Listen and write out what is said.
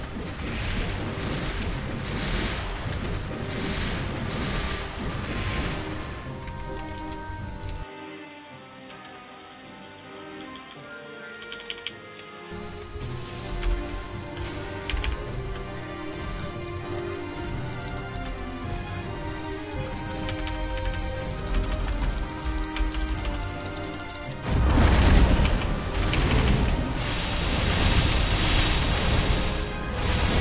(no speech)